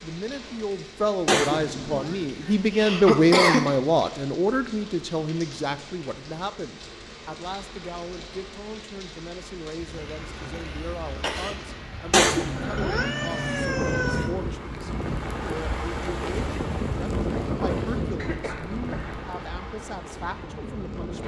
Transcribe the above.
The minute the old fellow laid eyes upon me, he began bewailing my lot and ordered me to tell him exactly what had happened. At last the gallant Dipton turned the menacing razor against his own virile taunts and proceeded to cut away the costs of his formations. By Hercules, you have ample satisfaction from the punishment